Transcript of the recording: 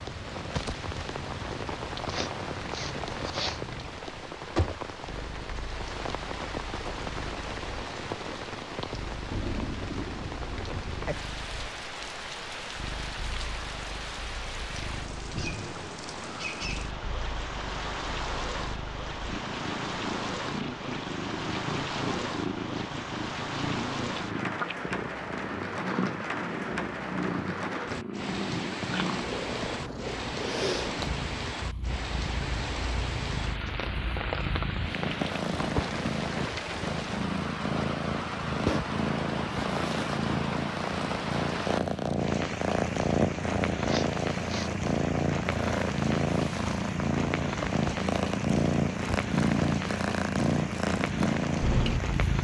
(no speech)